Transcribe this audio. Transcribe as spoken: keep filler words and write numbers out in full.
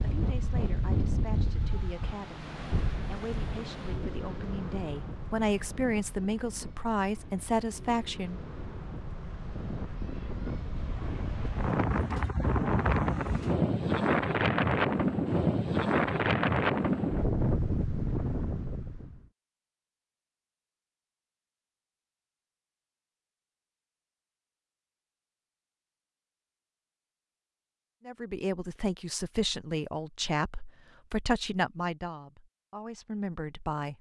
A few days later, I dispatched it to the academy, and waiting patiently for the opening day, when I experienced the mingled surprise and satisfaction. Never be able to thank you sufficiently, old chap, for touching up my daub. Always remembered by